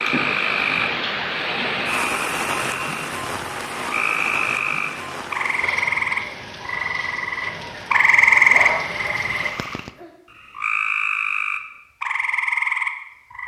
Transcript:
(no speech)